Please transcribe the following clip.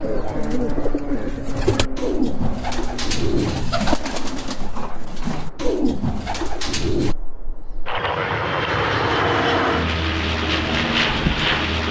(no speech)